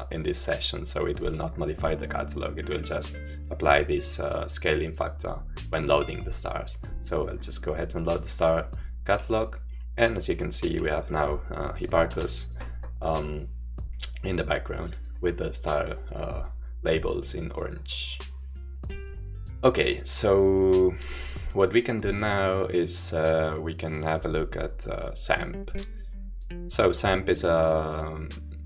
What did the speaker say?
in this session, so it will not modify the catalog, it will just apply this scaling factor when loading the stars. So I'll just go ahead and load the star catalog, and as you can see we have now Hipparchus in the background with the star labels in orange. Okay, so what we can do now is we can have a look at SAMP. So SAMP is a